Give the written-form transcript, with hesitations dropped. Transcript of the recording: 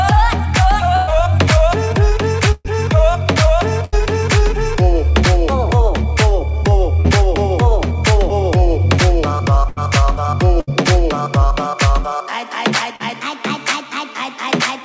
(no speech)